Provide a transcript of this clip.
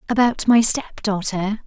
About my stepdaughter?